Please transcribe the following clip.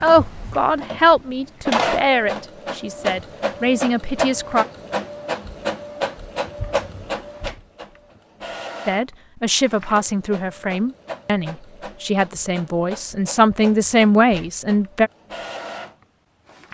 "Oh, God, help me to bear it," she said, raising a piteous cry. Said, a shiver passing through her frame. Jenny. She had the same voice, and something the same ways, and very